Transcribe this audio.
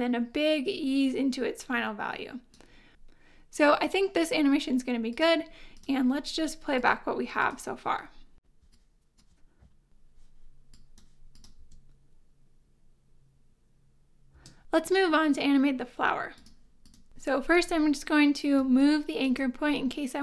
and a big ease into its final value. So I think this animation is going to be good, and let's just play back what we have so far. Let's move on to animate the flower. So first I'm just going to move the anchor point in case I